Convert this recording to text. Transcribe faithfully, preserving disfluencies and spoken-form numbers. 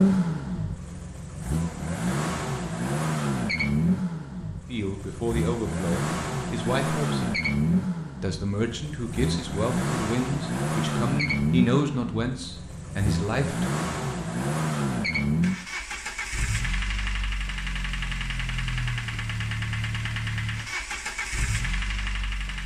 Field before the overflow, his wife helps him. Does the merchant who gives his wealth to the winds, which come he knows not whence, and his life to